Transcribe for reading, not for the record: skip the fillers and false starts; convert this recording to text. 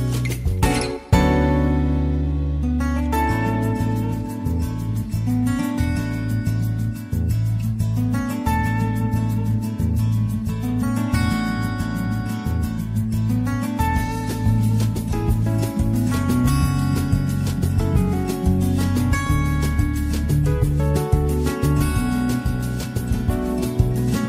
(no speech)